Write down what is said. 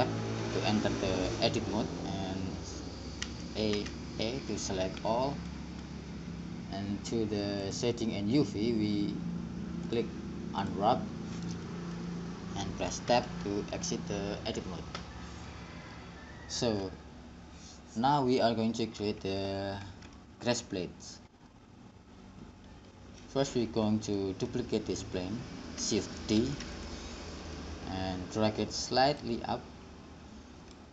to enter the edit mode, and A to select all, and to the setting and UV we click unwrap and press tab to exit the edit mode. So now we are going to create the grass plates. First we're going to duplicate this plane, Shift D, and drag it slightly up